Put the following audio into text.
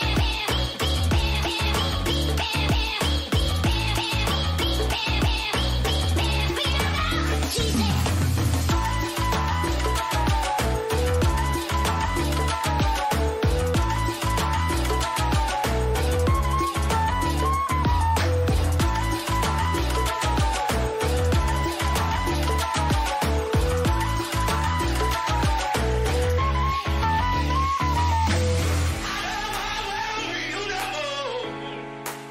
(no speech)